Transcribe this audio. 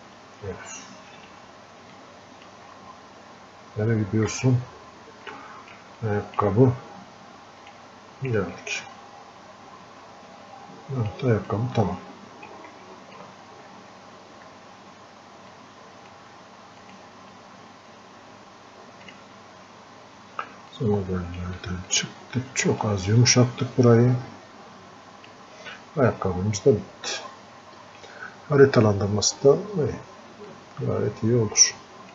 Nereye gidiyorsun? Ayakkabı. Geldik. Evet, ayakkabı tamam. Sonra bölümlerden çıktık. Çok az yumuşattık burayı. Ayakkabımız da bitti. Haritalandırması da gayet iyi olur.